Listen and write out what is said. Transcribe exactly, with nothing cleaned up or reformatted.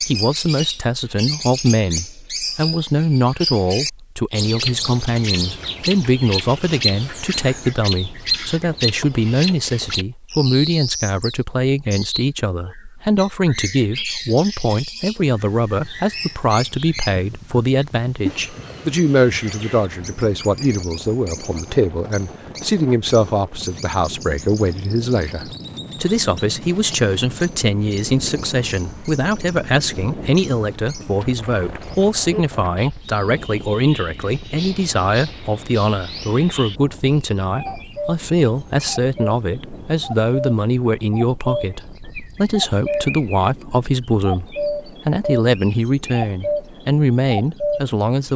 He was the most taciturn of men, and was known not at all to any of his companions. Then Vignolles offered again to take the dummy, so that there should be no necessity for Moody and Scarborough to play against each other, and offering to give one point every other rubber as the price to be paid for the advantage. The Jew motioned to the Dodger to place what eatables there were upon the table, and, seating himself opposite the housebreaker, waited his leisure. To this office he was chosen for ten years in succession, without ever asking any elector for his vote, or signifying, directly or indirectly, any desire of the honour. We're in for a good thing tonight. I feel as certain of it as though the money were in your pocket. Let us hope to the wife of his bosom. And at eleven he returned, and remained as long as the